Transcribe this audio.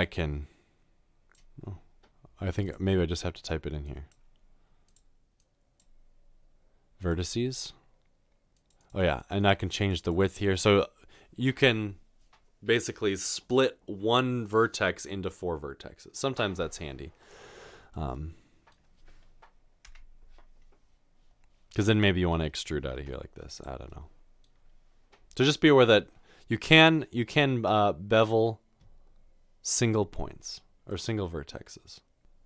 I can... Oh, I think maybe I just have to type it in here. Vertices. Oh yeah, and I can change the width here. So you can basically split one vertex into 4 vertexes. Sometimes that's handy. Because then maybe you want to extrude out of here like this. I don't know. So just be aware that you can bevel single points or single vertexes.